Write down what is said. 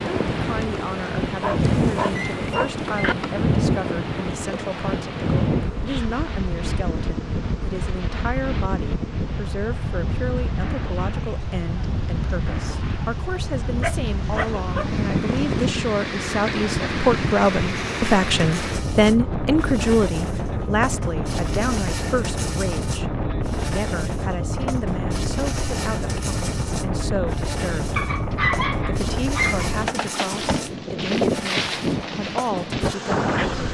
Find the honor of having entered into the first island ever discovered in the central parts of the globe. It is not a mere skeleton. It is an entire body, preserved for a purely anthropological end and purpose. Our course has been the same all along, and I believe this shore is southeast of Port Gräuben. Liquefaction, then incredulity, lastly a downright burst of rage. Never had I seen the man so put out of countenance and so disturbed. The fatigues of our passage across the dangerous night had all to be begun.